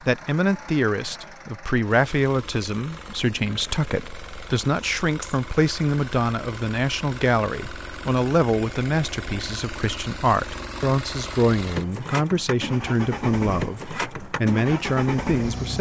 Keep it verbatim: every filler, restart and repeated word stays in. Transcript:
That eminent theorist of pre-Raphaelitism, Sir James Tuckett, does not shrink from placing the Madonna of the National Gallery on a level with the masterpieces of Christian art. France's drawing room, the conversation turned upon love, and many charming things were said.